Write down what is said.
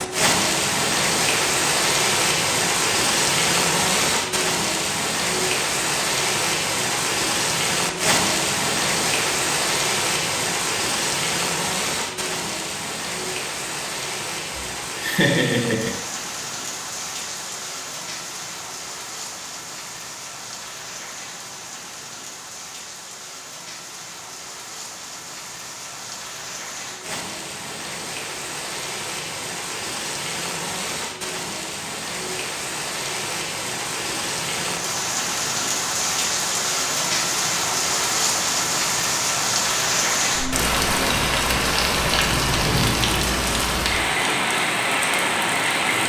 (no speech)